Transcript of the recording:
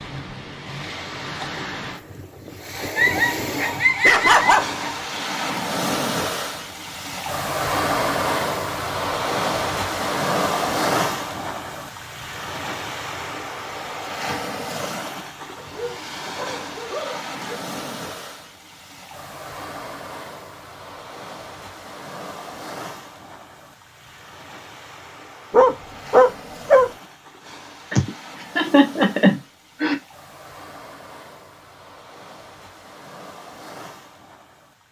(no speech)